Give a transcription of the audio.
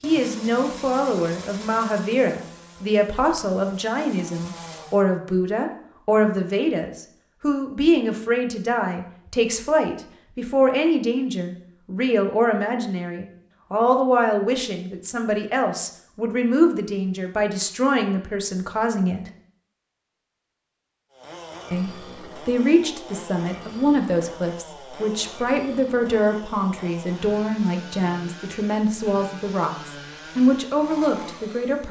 He is no follower of Mahavira, the apostle of Jainism, or of Buddha, or of the Vedas, who, being afraid to die, takes flight before any danger, real or imaginary, all the while wishing that somebody else would remove the danger by destroying the person causing it. They reached the summit of one of those cliffs, which, bright with the verdure of palm trees, adorn like gems the tremendous walls of the rocks, and which overlooked the greater part